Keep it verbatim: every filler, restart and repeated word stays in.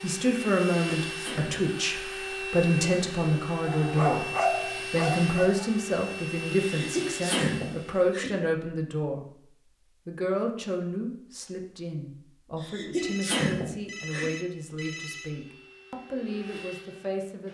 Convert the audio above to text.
He stood for a moment a twitch, but intent upon the corridor door, then composed himself with indifference, examined, approached and opened the door. The girl Cho Nu slipped in, offered a timid curtsy and awaited his leave to speak. I can't believe it was the face of a